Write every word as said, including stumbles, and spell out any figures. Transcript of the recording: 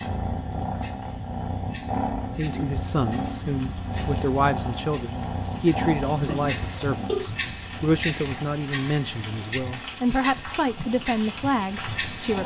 into his sons, whom, with their wives and children, he had treated all his life as servants, wishing that was not even mentioned in his will. And perhaps fight to defend the flag, she replied.